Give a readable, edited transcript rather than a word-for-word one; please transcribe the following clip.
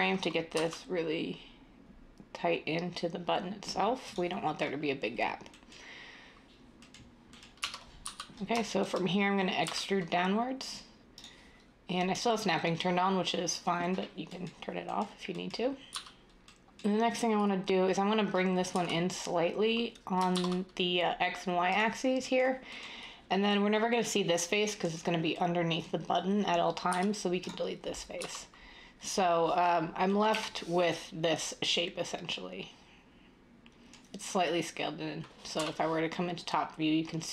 frame to get this really tight into the button itself. We don't want there to be a big gap. Okay, so from here I'm going to extrude downwards. And I still have snapping turned on, which is fine, but you can turn it off if you need to. And the next thing I want to do is I'm going to bring this one in slightly on the X and Y axes here. And then we're never going to see this face because it's going to be underneath the button at all times, so we can delete this face. So I'm left with this shape essentially. It's slightly scaled in, so if I were to come into top view, you can